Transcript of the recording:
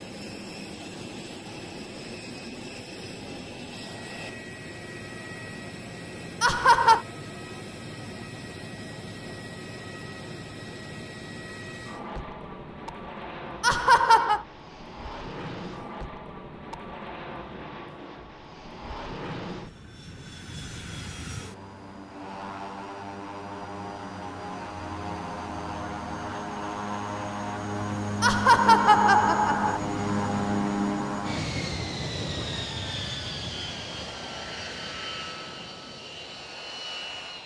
(no speech)